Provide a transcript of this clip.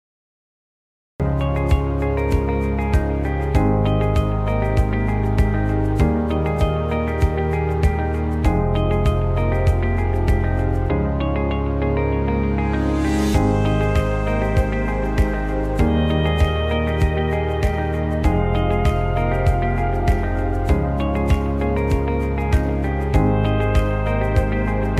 (no speech)